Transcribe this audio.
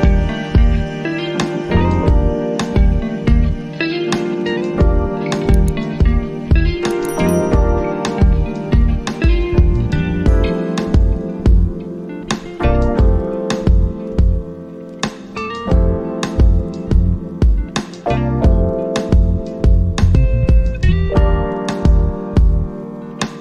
(no speech)